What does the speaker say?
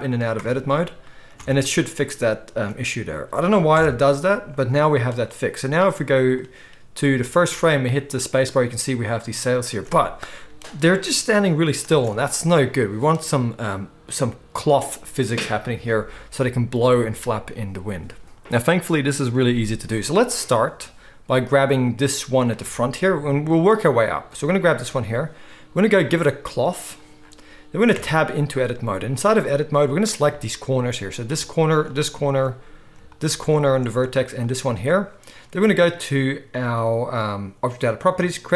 in and out of edit mode, and it should fix that issue there. I don't know why it does that, but now we have that fixed. So now if we go to the first frame, we hit the spacebar, you can see we have these sails here, but they're just standing really still, and that's no good. We want some cloth physics happening here so they can blow and flap in the wind. Now thankfully this is really easy to do. So let's start by grabbing this one at the front here, and we'll work our way up. So we're gonna grab this one here. We're gonna go give it a cloth. Then we're gonna tab into edit mode. Inside of edit mode, we're gonna select these corners here. So this corner, this corner, this corner on the vertex, and this one here. Then we're gonna go to our object data properties,